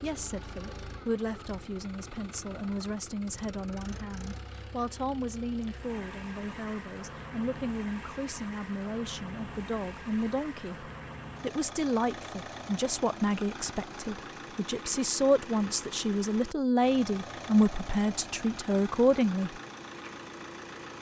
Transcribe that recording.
"Yes," said Philip, who had left off using his pencil and was resting his head on one hand, while Tom was leaning forward on both elbows and looking with increasing admiration at the dog and the donkey. It was delightful, and just what Maggie expected. The gypsies saw at once that she was a little lady, and were prepared to treat her accordingly.